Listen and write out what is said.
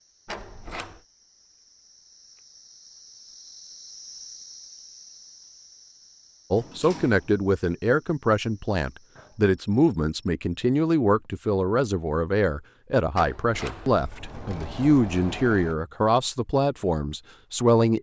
So connected with an air compression plant that its movements may continually work to fill a reservoir of air at a high pressure. Left of the huge interior across the platforms, swelling